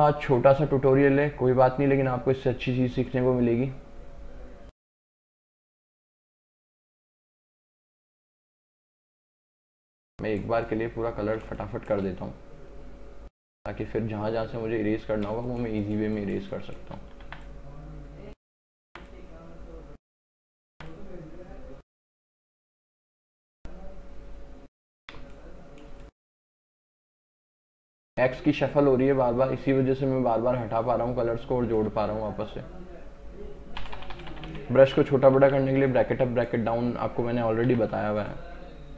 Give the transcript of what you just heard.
छोटा सा ट्यूटोरियल है, कोई बात नहीं, लेकिन आपको इससे अच्छी चीज़ सीखने को मिलेगी। मैं एक बार के लिए पूरा कलर फटाफट कर देता हूँ ताकि फिर जहाँ जहाँ से मुझे इरेज करना होगा वो मैं इजी वे में इरेज कर सकता हूँ। एक्स की शफल हो रही है बार बार, इसी वजह से मैं बार बार हटा पा रहा हूँ कलर्स को और जोड़ पा रहा हूँ वापस से। ब्रश को छोटा बड़ा करने के लिए ब्रैकेट अप ब्रैकेट डाउन आपको मैंने ऑलरेडी बताया हुआ है।